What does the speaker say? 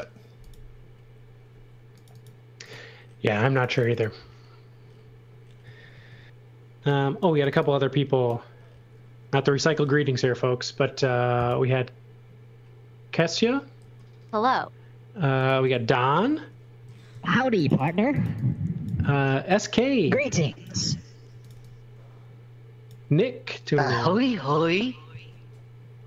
Yeah, I'm not sure either. We had a couple other people, not the recycled greetings here, folks, but we had Kessia. Hello. We got Don. Howdy, partner. SK. Greetings. Nick. Hoi, hoi.